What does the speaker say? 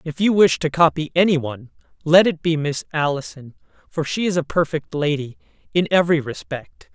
If you wish to copy anyone, let it be Miss Allison, for she is a perfect lady in every respect.